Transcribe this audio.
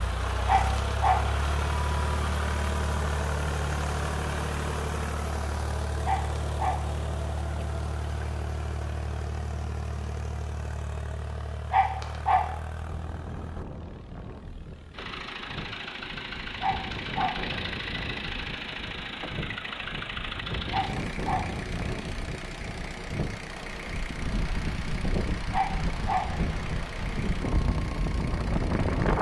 (no speech)